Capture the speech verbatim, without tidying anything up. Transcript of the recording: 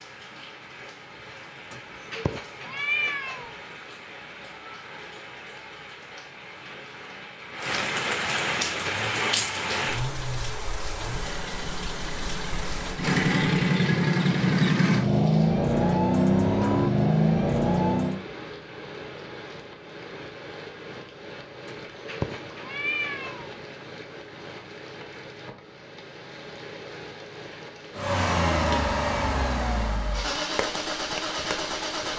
(no speech)